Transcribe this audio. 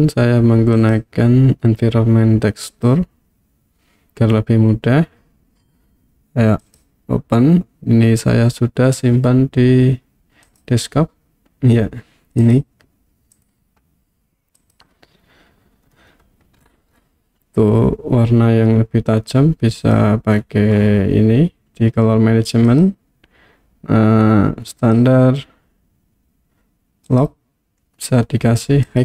Saya menggunakan environment texture agar lebih mudah. Saya open, ini saya sudah simpan di desktop ya, ini tuh warna yang lebih tajam bisa pakai ini di color management, standar lock bisa dikasih